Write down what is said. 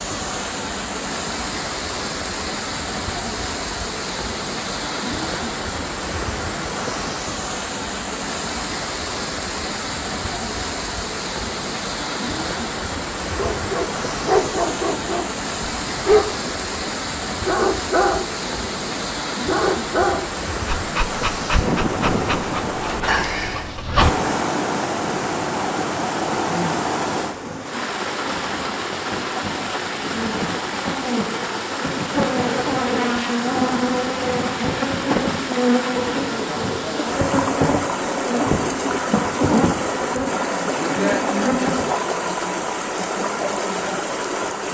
(no speech)